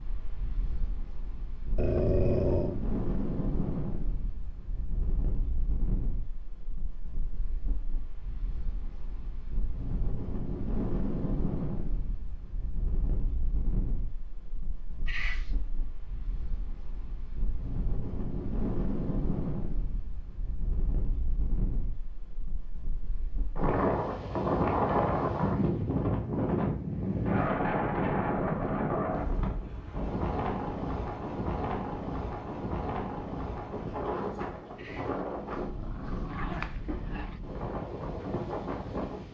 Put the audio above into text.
(no speech)